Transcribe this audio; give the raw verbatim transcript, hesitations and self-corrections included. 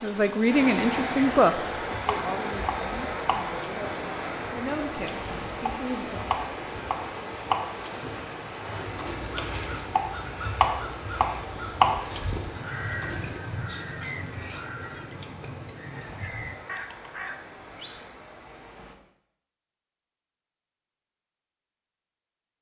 It was like reading an interesting book. All of these things. I know the kids. Keep reading to them.